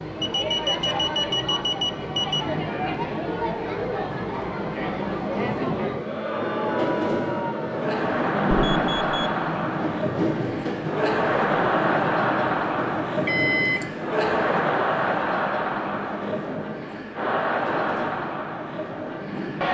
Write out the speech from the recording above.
(no speech)